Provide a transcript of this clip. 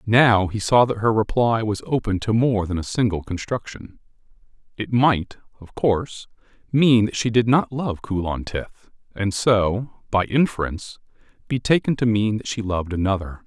Now he saw that her reply was open to more than a single construction. It might, of course, mean that she did not love Kulan Tith, and so, by inference, be taken to mean that she loved another.